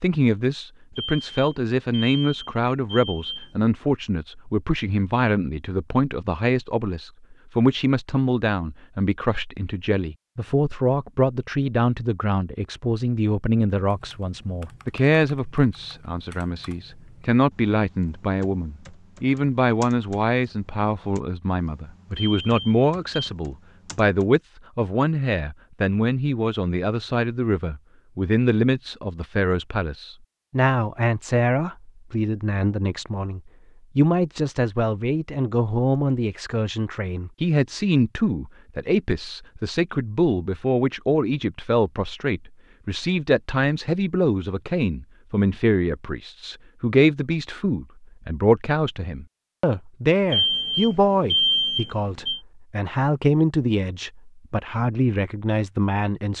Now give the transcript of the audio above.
Thinking of this, the prince felt as if a nameless crowd of rebels and unfortunates were pushing him violently to the point of the highest obelisk, from which he must tumble down and be crushed into jelly. The fourth rock brought the tree down to the ground, exposing the opening in the rocks once more. "The cares of a prince," answered Rameses, "cannot be lightened by a woman, even by one as wise and powerful as my mother." But he was not more accessible by the width of one hair than when he was on the other side of the river, within the limits of the pharaoh's palace. "Now, Aunt Sarah," pleaded Nan the next morning, "you might just as well wait and go home on the excursion train." He had seen, too, that Apis, the sacred bull before which all Egypt fell prostrate, received at times heavy blows of a cane from inferior priests, who gave the beast food and brought cows to him. "There, you boy," he called, and Hal came into the edge, but hardly recognized the man and